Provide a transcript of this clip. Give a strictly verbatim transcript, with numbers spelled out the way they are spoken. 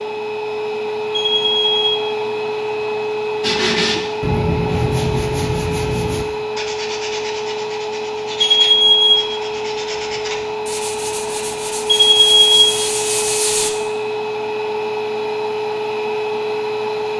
(no speech)